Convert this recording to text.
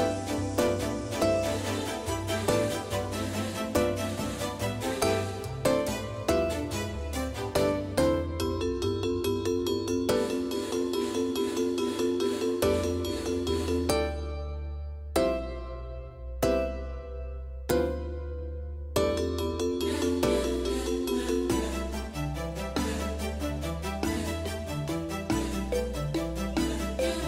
(no speech)